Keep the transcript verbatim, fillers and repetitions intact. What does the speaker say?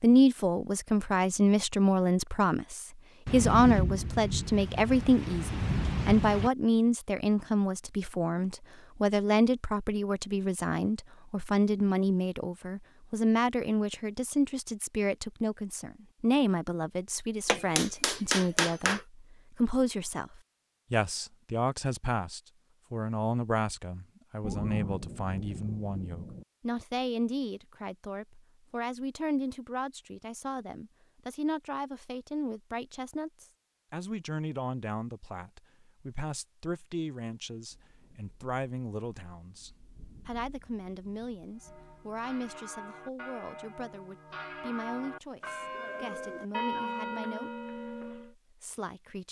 The needful was comprised in Mister Moreland's promise. His honor was pledged to make everything easy, and by what means their income was to be formed, whether landed property were to be resigned or funded money made over, was a matter in which her disinterested spirit took no concern. "Nay, my beloved, sweetest friend," continued the other, "compose yourself. Yes, the ox has passed, for in all Nebraska I was unable to find even one yoke." "Not they, indeed," cried Thorpe, "for as we turned into Broad Street I saw them. Does he not drive a phaeton with bright chestnuts?" As we journeyed on down the Platte, we passed thrifty ranches and thriving little towns. "Had I the command of millions, were I mistress of the whole world, your brother would be my only choice. Guessed at the moment you had my note? Sly creature.